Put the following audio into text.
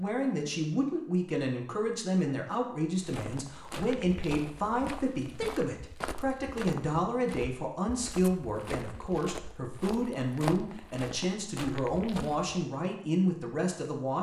swearing that she wouldn't weaken and encourage them in their outrageous demands, went and paid $5.50, think of it, practically $1 a day for unskilled work, and of course, her food and room and a chance to do her own washing right in with the rest of the wash.